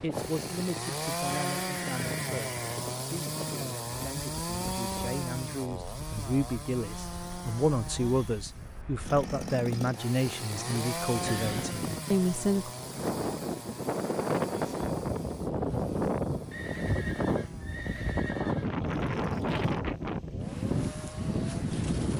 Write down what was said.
Osmanlı Türkçe Jane Andrews and Ruby Gillis, and one or two others who felt that their imaginations needed cultivating.